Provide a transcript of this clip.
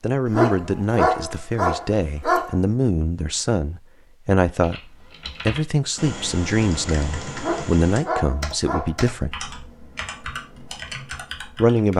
Then I remembered that night is the fairies' day, and the moon their sun, and I thought, everything sleeps and dreams now. When the night comes, it will be different. Running about